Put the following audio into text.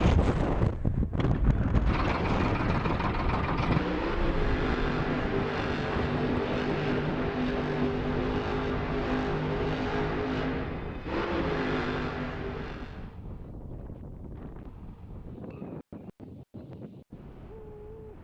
(no speech)